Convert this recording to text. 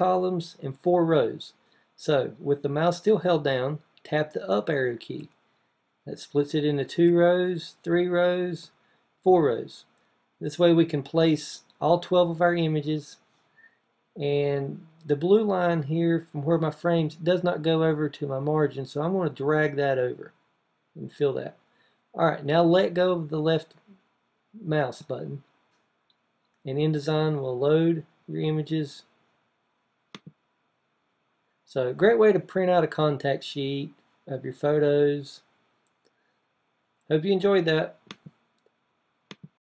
columns and 4 rows. So with the mouse still held down, tap the up arrow key. That splits it into 2 rows, 3 rows, 4 rows. This way we can place all 12 of our images, and the blue line here from where my frames does not go over to my margin, so I'm going to drag that over and fill that. Alright, now let go of the left mouse button, and InDesign will load your images. So a great way to print out a contact sheet of your photos. Hope you enjoyed that.